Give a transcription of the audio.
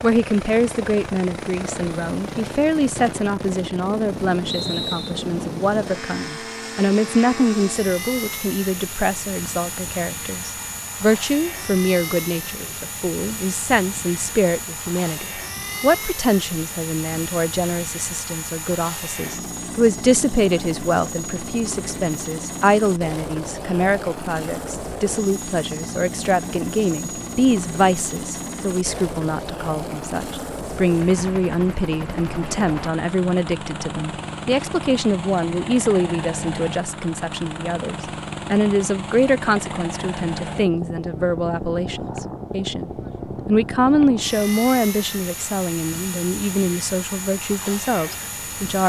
where he compares the great men of Greece and Rome, he fairly sets in opposition all their blemishes and accomplishments of whatever kind, and omits nothing considerable which can either depress or exalt their characters. Virtue, for mere good nature, is a fool, is sense and spirit with humanity. What pretensions has a man to our generous assistance or good offices, who has dissipated his wealth in profuse expenses, idle vanities, chimerical projects, dissolute pleasures, or extravagant gaming? These vices, for we scruple not to call them such, bring misery unpitied and contempt on everyone addicted to them. The explication of one will easily lead us into a just conception of the others, and it is of greater consequence to attend to things than to verbal appellations. And we commonly show more ambition of excelling in them than even in the social virtues themselves, which are